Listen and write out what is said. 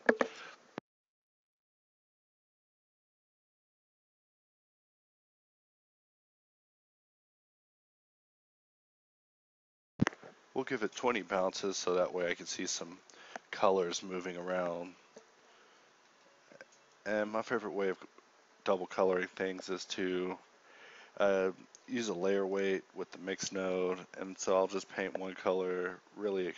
We'll give it 20 bounces so that way I can see some colors moving around. And my favorite way of double coloring things is to use a layer weight with the mix node, and so I'll just paint one color really